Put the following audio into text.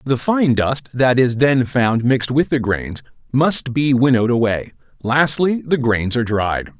The fine dust that is then found mixed with the grains must be winnowed away. Lastly, the grains are dried.